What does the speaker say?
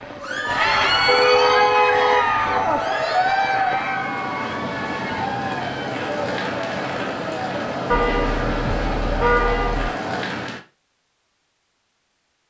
(no speech)